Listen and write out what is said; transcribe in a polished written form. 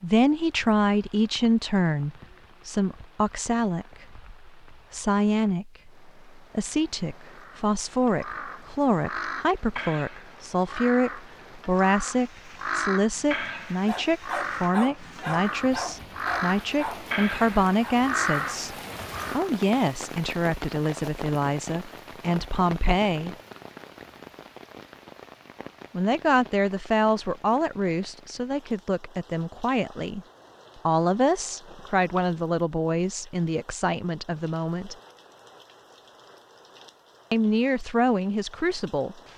Then he tried each in turn, some oxalic, cyanic, acetic, phosphoric, chloric, hyperchloric, sulfuric, boracic, silicic, nitric, formic, nitrous, nitric, and carbonic acids. "Oh, yes," interrupted Elizabeth Eliza, "and Pompeii." When they got there, the fowls were all at roost, so they could look at them quietly. "All of us?" cried one of the little boys, in the excitement of the moment. He came near throwing his crucible,